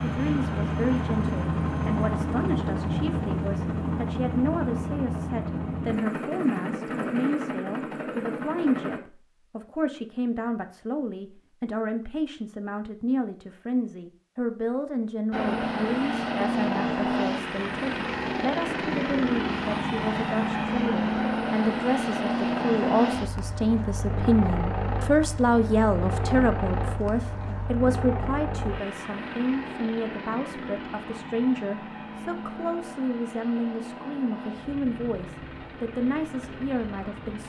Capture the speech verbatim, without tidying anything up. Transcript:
The breeze was very gentle, and what astonished us chiefly was that she had no other sail set than her foremast and mainsail with a flying jib. Of course she came down but slowly, and our impatience amounted nearly to frenzy. Her build and general appearance, as I have before stated, led us to the belief that she was a Dutch trader, and the dresses of the crew also sustained this opinion. First loud yell of terror broke forth. It was replied to by something from near the bowsprit of the stranger, so closely resembling the scream of a human voice that the nicest ear might have been